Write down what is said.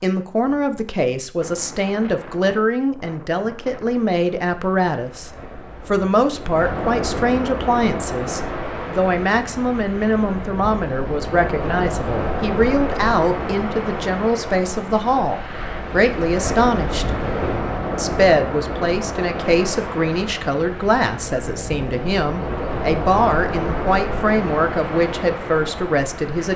In the corner of the case was a stand of glittering and delicately made apparatus, for the most part quite strange appliances, though a maximum and minimum thermometer was recognizable. He reeled out into the general space of the hall, greatly astonished. Its bed was placed in a case of greenish-colored glass, as it seemed to him, a bar in the white framework of which had first arrested his